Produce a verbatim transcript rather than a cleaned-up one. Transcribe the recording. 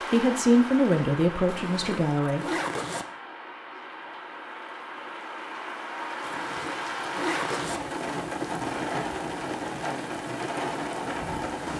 He had seen from the window the approach of Mister Galloway.